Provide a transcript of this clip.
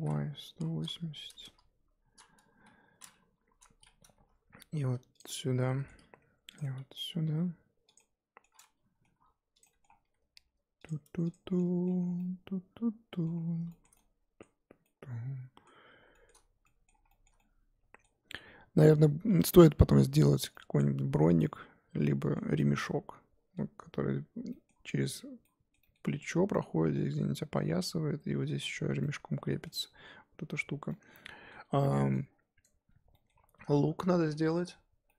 y 180. И вот сюда, и вот сюда. Наверное, стоит потом сделать какой-нибудь броник, либо ремешок, который через плечо проходит, где-нибудь опоясывает, и вот здесь еще ремешком крепится вот эта штука. Лук надо сделать.